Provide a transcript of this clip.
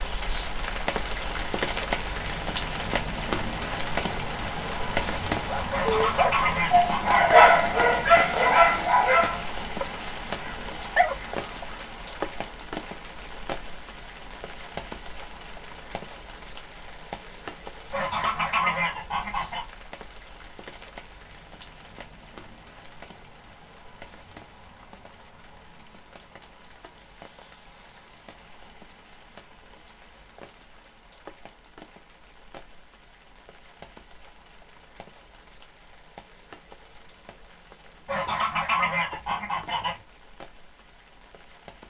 (no speech)